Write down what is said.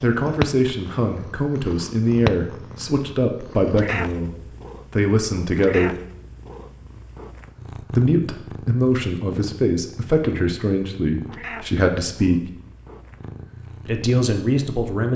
Their conversation hung comatose in the air, switched up by Bechamel. They listened together. The mute emotion of his face affected her strangely. She had to speak. It deals in reasonable remedies